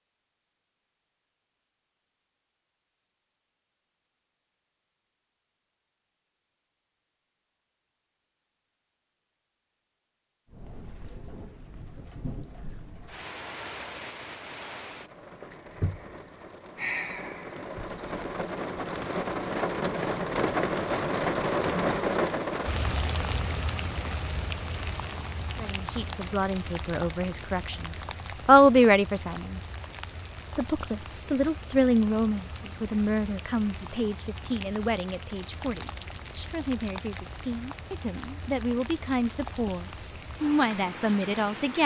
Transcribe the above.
Spreading sheets of blotting paper over his corrections. All will be ready for signing. The booklets, the little thrilling romances where the murder comes at page 15 and the wedding at page 40. Surely they're due to Steve. Item, that we will be kind to the poor. Why, that's omitted altogether.